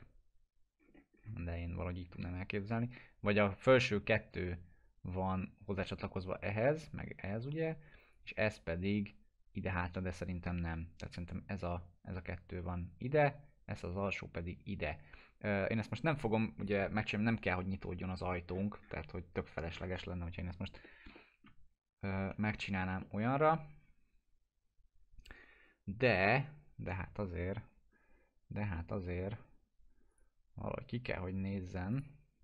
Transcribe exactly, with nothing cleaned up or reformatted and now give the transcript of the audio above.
De én valahogy így tudnám elképzelni. Vagy a felső kettő van hozzácsatlakozva ehhez, meg ehhez ugye, és ez pedig ide hátra, de szerintem nem. Tehát szerintem ez a, ez a kettő van ide, ez az alsó pedig ide. Én ezt most nem fogom ugye megcsinálni, nem kell, hogy nyitódjon az ajtónk, tehát hogy tök felesleges lenne, hogyha én ezt most megcsinálnám olyanra. De, de hát azért, de hát azért valahogy ki kell, hogy nézzen.